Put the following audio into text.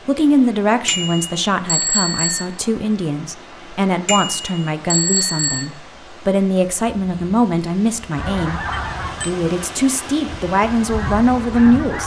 Looking in the direction whence the shot had come, I saw 2 Indians, and at once turned my gun loose on them. But in the excitement of the moment, I missed my aim. "Do it, it's too steep. The wagons will run over the mules."